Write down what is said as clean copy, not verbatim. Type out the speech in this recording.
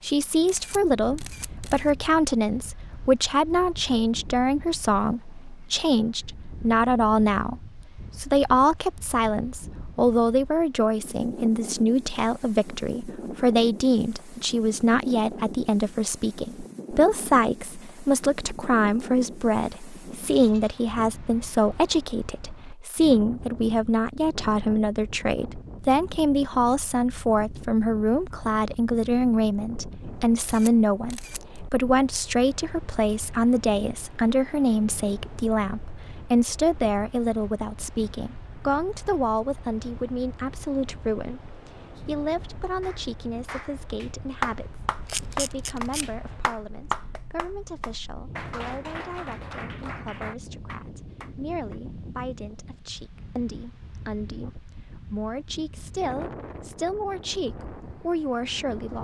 She ceased for a little, but her countenance, which had not changed during her song, changed not at all now. So they all kept silence, although they were rejoicing in this new tale of victory, for they deemed that she was not yet at the end of her speaking. Bill Sikes must look to crime for his bread, seeing that he has been so educated, seeing that we have not yet taught him another trade. Then came the hall's son forth from her room clad in glittering raiment, and summoned no one, but went straight to her place on the dais under her namesake the lamp, and stood there a little without speaking. Going to the wall with Undie would mean absolute ruin. He lived but on the cheekiness of his gait and habits. He had become member of Parliament, government official, railway director, and club aristocrat, merely by dint of cheek. Undie. More cheek still more cheek, or you are surely lost.